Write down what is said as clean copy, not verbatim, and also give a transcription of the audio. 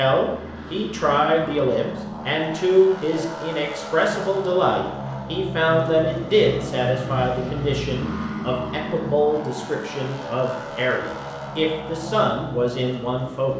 He tried the limbs, and to his inexpressible delight, he found that it did satisfy the condition of equable description of area, if the sun was in one focus.